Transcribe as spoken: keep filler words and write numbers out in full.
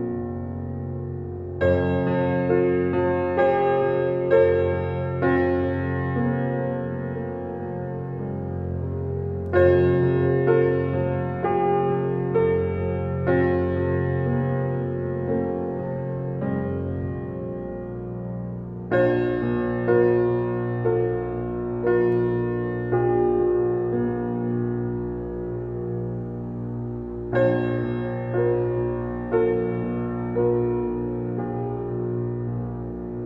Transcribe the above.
(no speech)